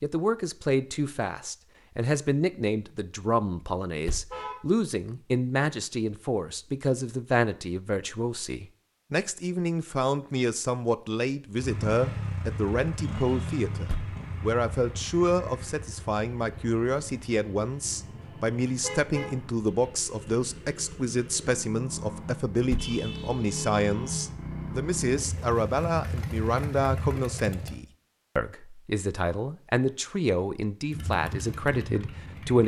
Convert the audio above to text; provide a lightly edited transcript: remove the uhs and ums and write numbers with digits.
Yet the work is played too fast, and has been nicknamed the drum polonaise, losing in majesty and force because of the vanity of virtuosi. Next evening found me a somewhat late visitor at the Rentipole Theatre, where I felt sure of satisfying my curiosity at once by merely stepping into the box of those exquisite specimens of affability and omniscience, the Misses Arabella and Miranda Cognoscenti. Is the title, and the trio in D-flat is accredited to an